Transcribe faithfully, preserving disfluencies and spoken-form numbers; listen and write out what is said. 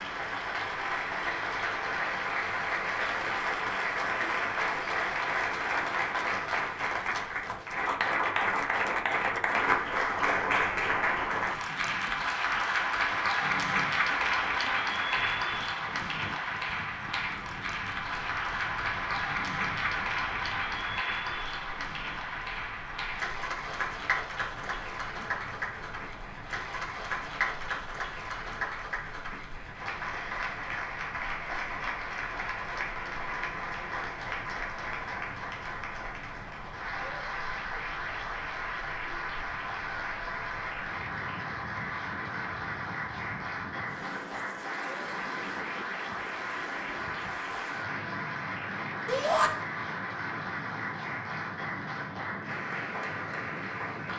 (no speech)